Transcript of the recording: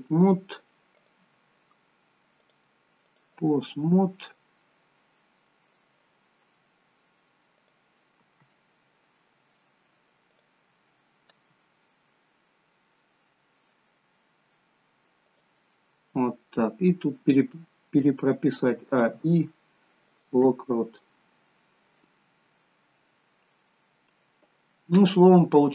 mod post mod вот так. И тут перепрописать и блок рот. Ну, словом, получается.